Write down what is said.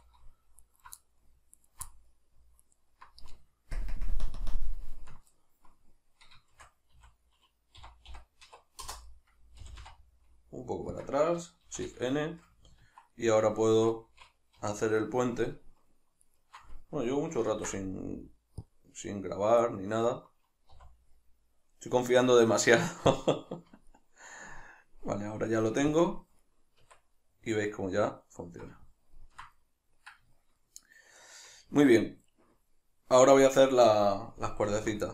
Un poco para atrás, Shift N, y ahora puedo hacer el puente. Bueno, llevo mucho rato sin grabar ni nada. Estoy confiando demasiado. Vale, ahora ya lo tengo. Y veis cómo ya funciona. Muy bien. Ahora voy a hacer las cuerdecitas.